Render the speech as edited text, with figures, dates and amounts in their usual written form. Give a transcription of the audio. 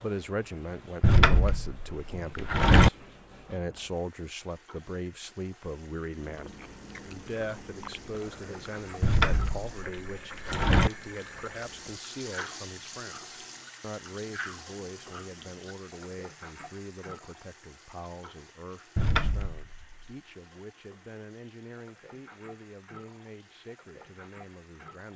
but his regiment went unmolested to a camping place, and its soldiers slept the brave sleep of wearied men. In death, it exposed to his enemies that poverty which in life he had perhaps concealed from his friends. He did not raise his voice when he had been ordered away from 3 little protective piles of earth and stone, each of which had been an engineering feat worthy of being made sacred to the name of his grandmother.